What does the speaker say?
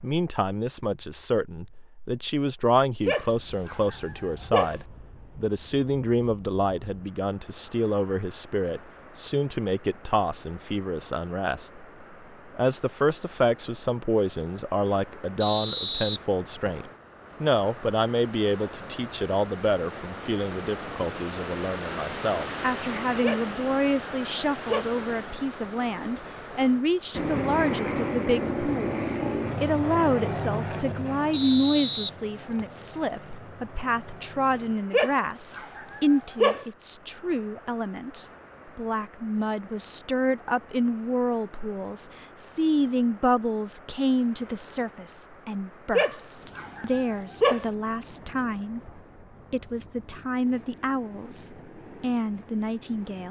Meantime, this much is certain, that she was drawing Hugh closer and closer to her side, that a soothing dream of delight had begun to steal over his spirit, soon to make it toss in feverish unrest. As the first effects of some poisons are like a dawn of tenfold strength. No, but I may be able to teach it all the better from feeling the difficulties of a learner myself. After having laboriously shuffled over a piece of land and reached the largest of the big pools, it allowed itself to glide noiselessly from its slip, a path trodden in the grass, into its true element. Black mud was stirred up in whirlpools. Seething bubbles came to the surface and burst. Theirs for the last time. It was the time of the owls and the nightingale.